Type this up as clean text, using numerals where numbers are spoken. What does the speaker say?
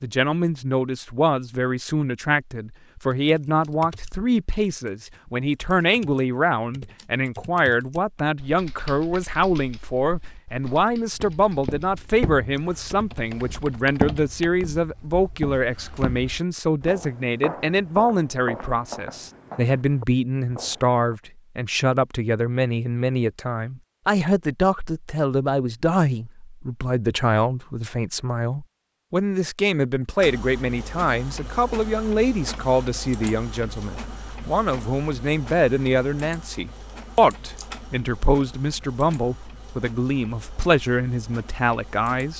The gentleman's notice was very soon attracted, for he had not walked 3 paces when he turned angrily round, and inquired what that young cur was howling for, and why Mr. Bumble did not favor him with something which would render the series of vocular exclamations so designated an involuntary process. They had been beaten and starved, and shut up together many and many a time. "I heard the doctor tell them I was dying," replied the child, with a faint smile. When this game had been played a great many times, a couple of young ladies called to see the young gentleman, one of whom was named Bet and the other Nancy. "What?" interposed Mr. Bumble, with a gleam of pleasure in his metallic eyes.